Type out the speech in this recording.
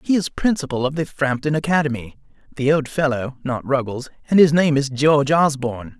He is principal of the Frampton Academy, the old fellow, not Ruggles, and his name is George Osborne.